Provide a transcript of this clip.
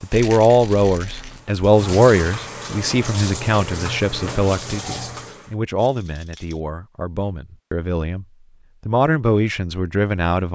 They were all rowers, as well as warriors, we see from his account of the ships of Philoctetes, in which all the men at the oar are bowmen of Ilium. The modern Boeotians were driven out of